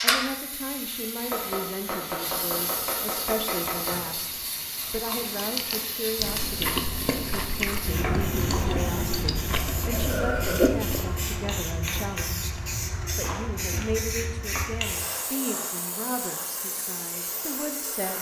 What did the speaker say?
and at the time she might have resented these words, especially the last, but I had roused her curiosity, her painting curiosity, and she let the cast altogether unchallenged. But you have made it into a den, thieves and robbers, he cried. The woods said,